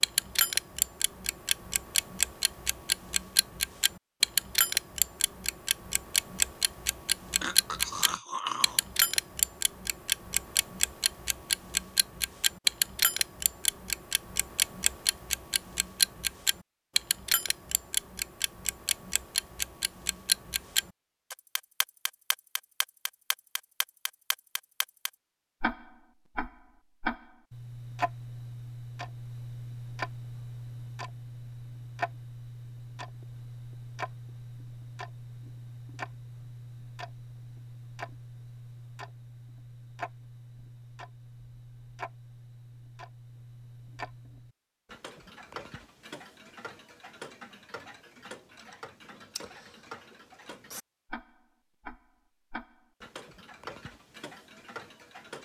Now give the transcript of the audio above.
(no speech)